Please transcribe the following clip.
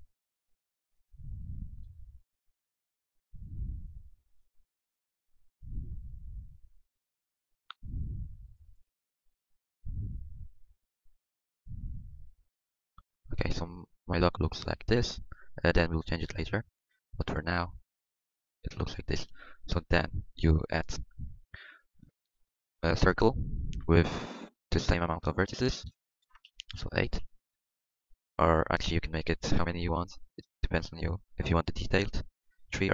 Okay, so my lock looks like this, then we'll change it later, but for now it looks like this. So then you add a circle with the same amount of vertices, so 8, or actually you can make it how many you want, it depends on you. If you want the detailed tree